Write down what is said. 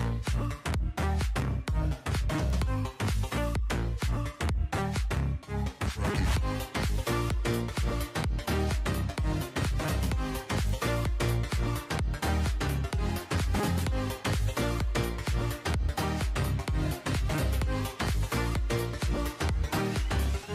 (no speech)